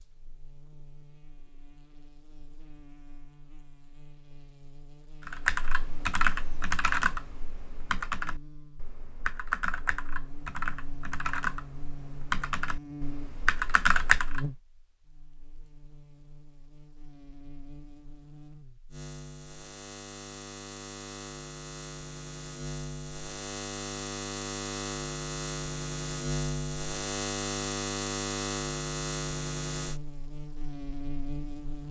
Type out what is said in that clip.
(no speech)